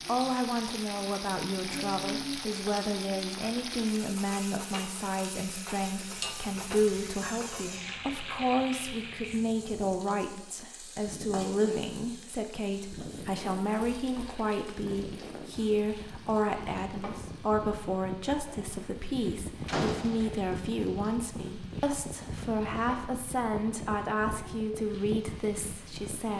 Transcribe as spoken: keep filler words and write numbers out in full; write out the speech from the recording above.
All I want to know about your trouble is whether there is anything a man of my size and strength can do to help you. Of course, we could make it all right. As to a living, said Kate, I shall marry him quietly, here or at Adam's, or before a justice of the peace, if neither of you wants me. Just for half a cent, I'd ask you to read this, she said.